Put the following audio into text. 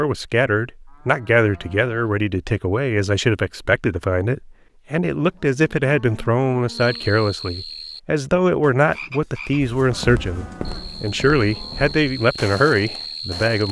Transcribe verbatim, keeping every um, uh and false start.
was scattered, not gathered together, ready to take away as I should have expected to find it, and it looked as if it had been thrown aside carelessly, as though it were not what the thieves were in search of. And surely, had they left in a hurry, the bag of